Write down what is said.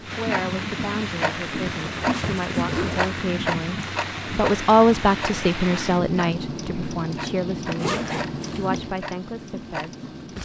Where was the boundary of her prison? She might walk to her occasionally, but was always back to sleep in her cell at night, to perform cheerless duties, to watch by thankless sick beds, to